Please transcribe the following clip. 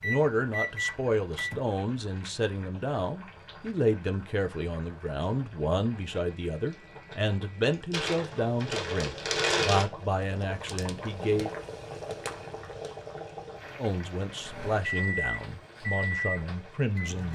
In order not to spoil the stones in setting them down, he laid them carefully on the ground, one beside the other, and bent himself down to drink. But by an accident stones went splashing down. Mon Sharman, crimson